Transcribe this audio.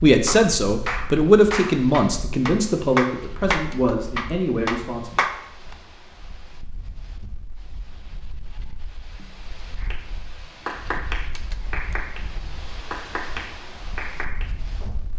We had said so, but it would have taken months to convince the public that the president was in any way responsible.